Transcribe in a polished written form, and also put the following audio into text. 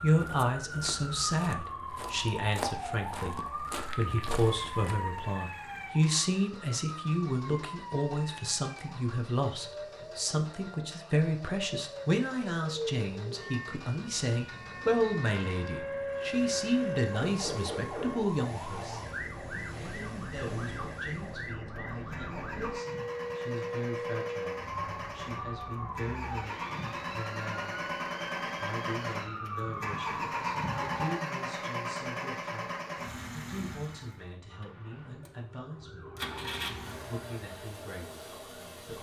"Your eyes are so sad," she answered frankly, when he paused for her reply. "You seem as if you were looking always for something you have lost, something which is very precious." When I asked James, he could only say, "Well, my lady, she seemed a nice, respectable young person." Nobody knows what James means by a young person. She is very fragile. She has been very ill, and now I do not even know where she is. I do miss James so deeply. I do want a man to help me and advise me. Looking at him gravely.